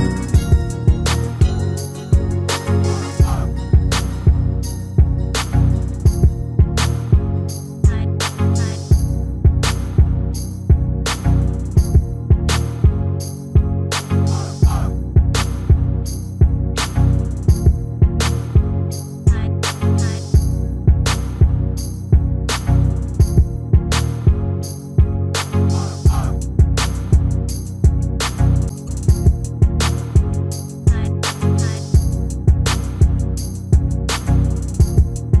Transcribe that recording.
(no speech)